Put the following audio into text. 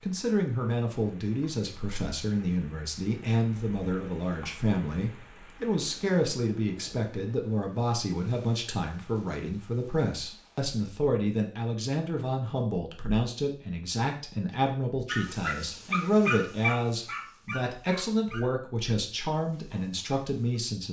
Considering her manifold duties as a professor in the university and the mother of a large family, it was scarcely to be expected that Laura Bassi would have much time for writing for the press. Less an authority than Alexander von Humboldt pronounced it an exact and admirable treatise, and wrote of it as "that excellent work which has charmed and instructed me since